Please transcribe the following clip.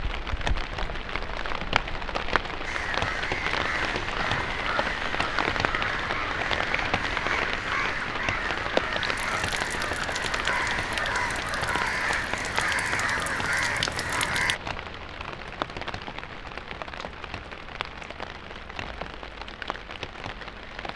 (no speech)